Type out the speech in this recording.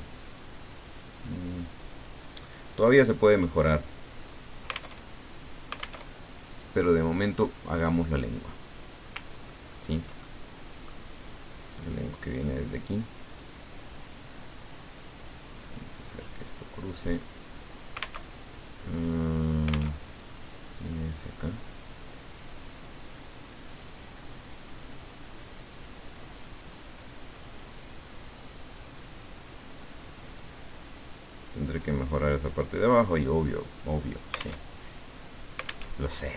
Todavía se puede mejorar, pero de momento hagamos la lengua. ¿Sí? La lengua que viene desde aquí. Vamos a hacer que esto cruce. Viene hacia acá. Tendré que mejorar esa parte de abajo y obvio, sí. Lo sé.